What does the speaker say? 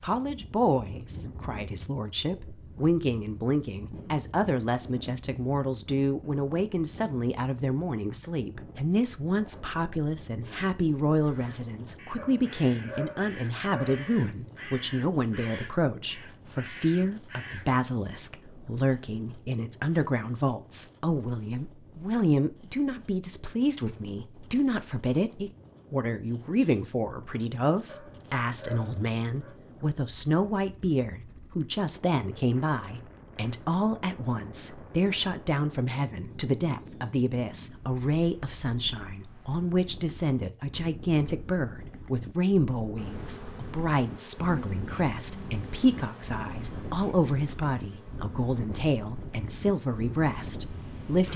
"College boys!" cried his lordship, winking and blinking, as other less majestic mortals do when awakened suddenly out of their morning sleep. And this once populous and happy royal residence quickly became an uninhabited ruin, which no one dared approach, for fear of the basilisk lurking in its underground vaults. "Oh, William, William, do not be displeased with me. Do not forbid it." "What are you grieving for, pretty dove?" asked an old man with a snow-white beard, who just then came by. And all at once there shot down from heaven to the depth of the abyss a ray of sunshine, on which descended a gigantic bird with rainbow wings, a bright sparkling crest, and peacock's eyes all over his body, a golden tail and silvery breast. Lifting